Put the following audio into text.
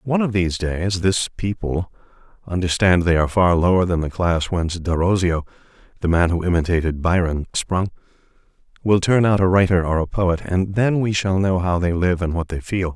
One of these days, this people understand they are far lower than the class whence D'Arozio, the man who imitated Byron, sprung, will turn out a writer or a poet, and then we shall know how they live and what they feel.